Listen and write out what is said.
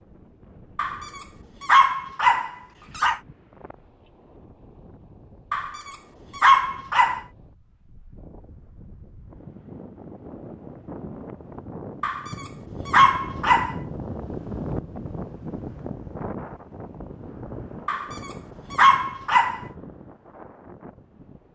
(no speech)